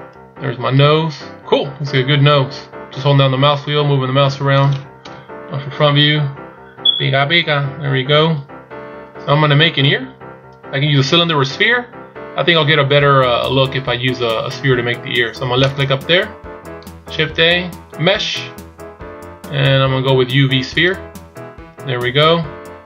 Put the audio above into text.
There's my nose. Cool. Let's get a good nose. Just holding down the mouse wheel, moving the mouse around. Off the front view. Pica pica. There we go. So I'm gonna make an ear. I can use a cylinder or sphere. I think I'll get a better look if I use a sphere to make the ear. So I'm gonna left click up there. Shift A, mesh, and I'm gonna go with UV sphere. There we go.